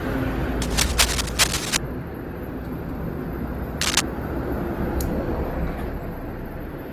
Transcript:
(no speech)